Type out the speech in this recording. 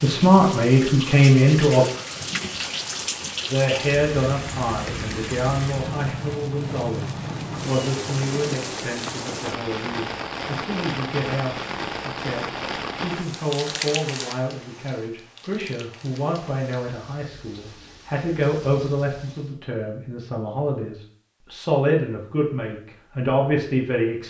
The smart maid who came in to offer their hair done up high, and the gown more fashionable than Dolly's, was as new and expensive as the whole room. "As soon as you get out," she said, keeping hold all the while of the carriage. Grisha, who was by now at a high school, had to go over the lessons of the term in the summer holidays. Solid and of good make, and obviously very experienced.